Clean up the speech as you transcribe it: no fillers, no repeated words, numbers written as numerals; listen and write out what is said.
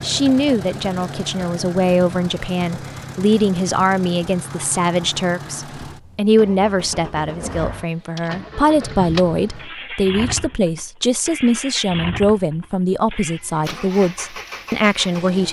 She knew that General Kitchener was away over in Japan, leading his army against the savage Turks, and he would never step out of his gilt frame for her. Piloted by Lloyd, they reached the place just as Mrs. Sherman drove in from the opposite side of the woods. An action where he